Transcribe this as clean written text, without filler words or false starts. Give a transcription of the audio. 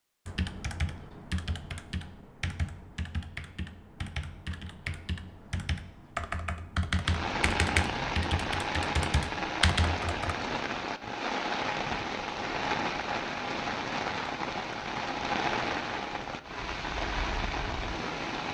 (no speech)